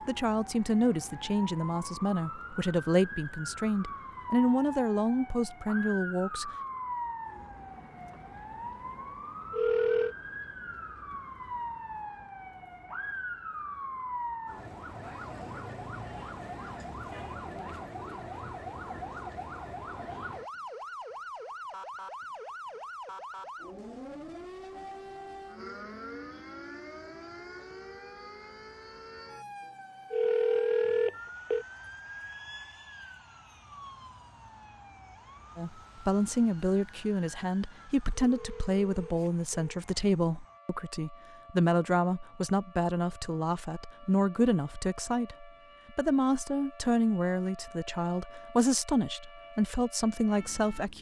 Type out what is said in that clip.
The child seemed to notice the change in the master's manner, which had of late been constrained, and in one of their long postprandial walks, balancing a billiard cue in his hand, he pretended to play with a ball in the center of the table. The melodrama was not bad enough to laugh at, nor good enough to excite. But the master, turning rarely to the child, was astonished, and felt something like self-accusation